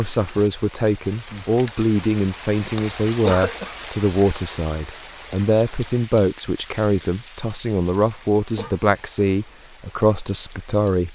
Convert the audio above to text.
Sufferers were taken, all bleeding and fainting as they were, to the waterside, and there put in boats which carried them, tossing on the rough waters of the Black Sea, across to Scutari.